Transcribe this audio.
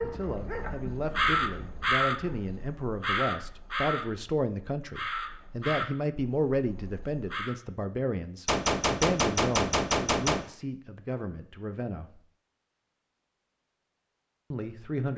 Attila, having left Italy, Valentinian, Emperor of the West, thought of restoring the country, and that he might be more ready to defend it against the barbarians, abandoned Rome and removed the seat of government to Ravenna. Only 300